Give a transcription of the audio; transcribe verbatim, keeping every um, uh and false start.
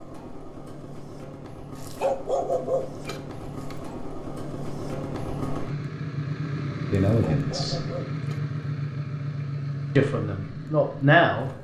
Inelegance. From them. Not now.